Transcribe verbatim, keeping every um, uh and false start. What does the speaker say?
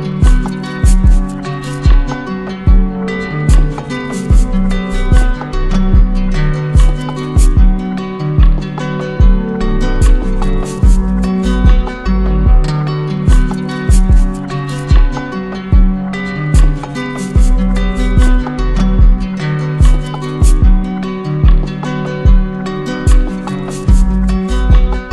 (no speech)